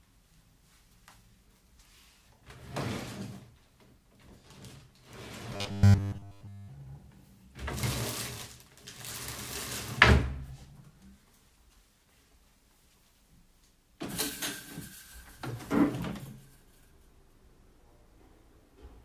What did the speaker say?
(no speech)